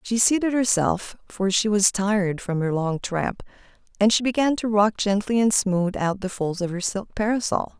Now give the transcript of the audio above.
She seated herself, for she was tired from her long tramp, and she began to rock gently and smooth out the folds of her silk parasol.